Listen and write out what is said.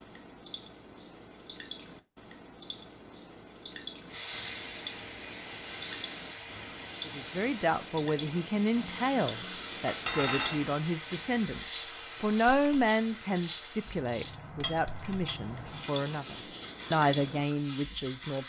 It is very doubtful whether he can entail that servitude on his descendants, for no man can stipulate without permission for another, neither gain riches nor